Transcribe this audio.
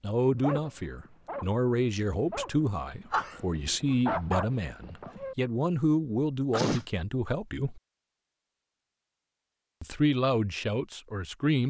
No, do not fear, nor raise your hopes too high, for you see but a man, yet one who will do all he can to help you. 3 loud shouts or screams